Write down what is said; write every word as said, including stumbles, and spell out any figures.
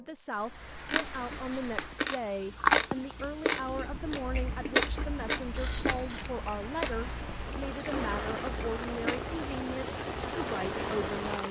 the south went out on the next day, and the early hour of the morning at which the messenger called for our letters made it a matter of ordinary convenience to write overnight.